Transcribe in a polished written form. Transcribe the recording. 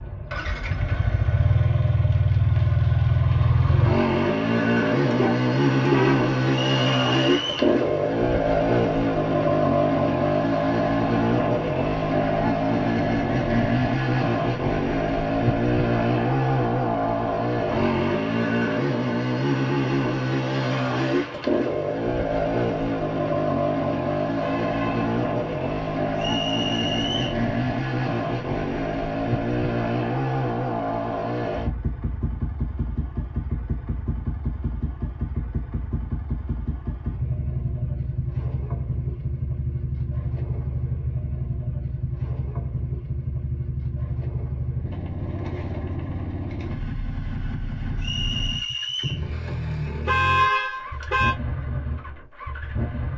(no speech)